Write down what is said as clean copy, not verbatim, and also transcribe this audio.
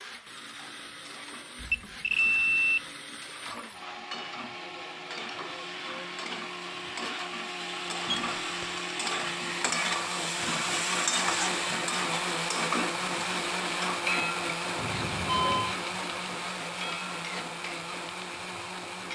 (no speech)